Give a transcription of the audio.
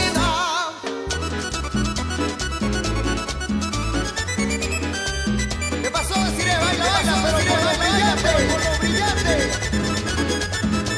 (no speech)